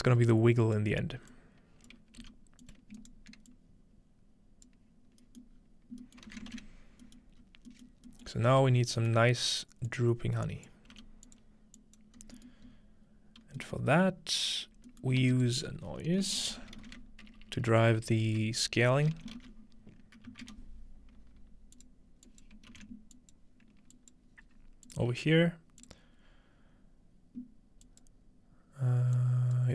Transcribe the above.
It's going to be the wiggle in the end. So now we need some nice drooping honey. And for that, we use a noise to drive the scaling. Over here.